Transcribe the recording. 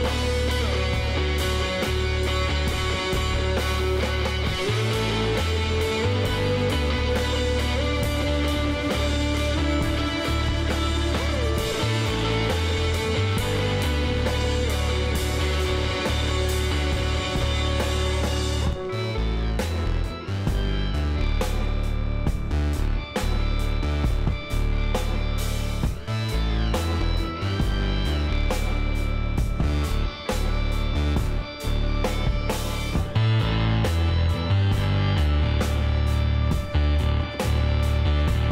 (no speech)